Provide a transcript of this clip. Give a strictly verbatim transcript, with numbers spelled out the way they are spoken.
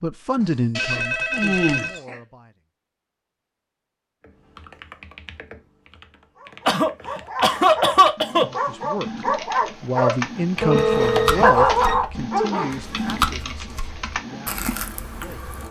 but funded income is more abiding. Work, while the income from wealth continues after